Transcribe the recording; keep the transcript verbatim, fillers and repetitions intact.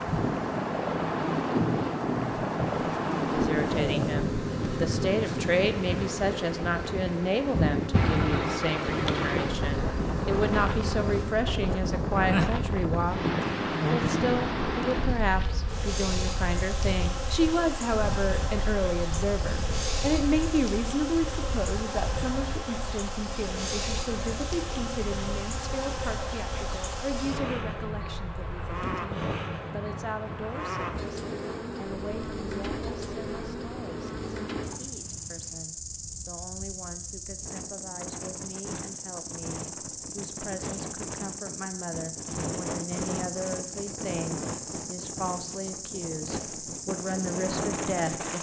It's irritating him. The state of trade may be such as not to enable them to give you the same remuneration. It would not be so refreshing as a quiet country walk, but still, it would perhaps be doing a kinder thing. She was, however, an early observer, and it may be reasonably supposed that some of the incidents and feelings which are so vividly painted in the Mansfield Park theatricals are usually recollections of these events. But it's out of doors, and away from the office and the stores, it's each person, the only one who could sympathize with me and help me, whose presence could comfort my mother more than any other earthly thing, is falsely accused, would run the risk of death if